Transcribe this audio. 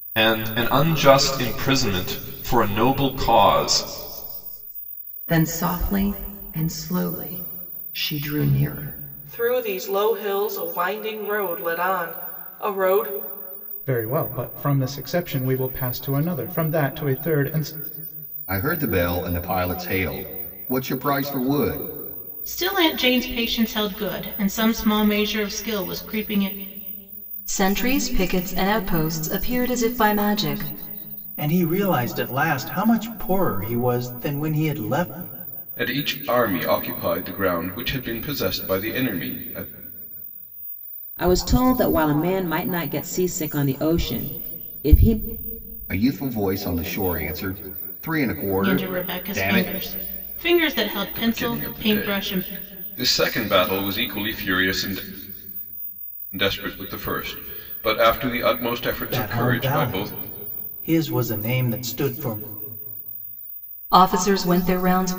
and an unjust imprisonment for a noble cause. Then softly and slowly she drew nearer. Through these low hills a winding road led on. A road. Very well, but from this exception we will pass to another, from that to a third, and... I heard the bell and the pilot's hail. What's your price for wood? Still Aunt Jane's patience held good, and some small measure of skill was creeping in. Sentries, pickets, and outposts appeared as if by magic. And he realized at last how much poorer he was than when he had left. And each army occupied the ground which had been possessed by the enemy. I was told that while a man might not get seasick on the ocean, if he... A youthful voice on the shore answered, 3 1/4. Into Rebecca's fingers. Fingers that held pencil, paintbrush, and... The second battle was equally furious and desperate with the first, but after the utmost efforts of courage by both... His was a name that stood for... Officers went their rounds